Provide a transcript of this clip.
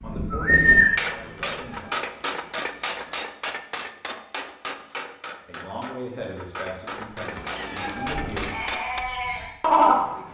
On the forehead, on the right knee. A long way ahead of his fastest competitor. He's interviewing.